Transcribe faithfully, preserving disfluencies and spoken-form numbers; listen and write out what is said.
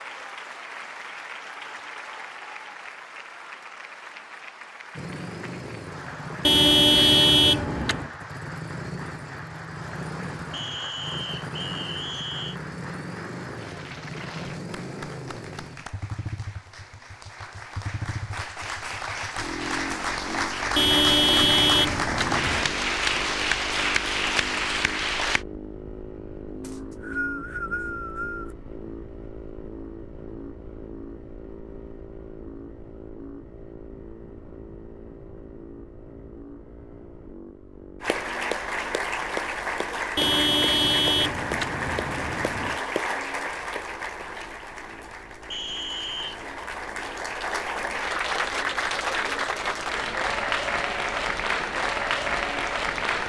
(no speech)